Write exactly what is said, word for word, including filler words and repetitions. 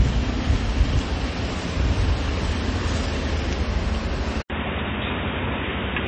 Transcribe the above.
(no speech)